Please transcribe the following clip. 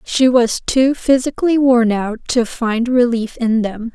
She was too physically worn out to find relief in them.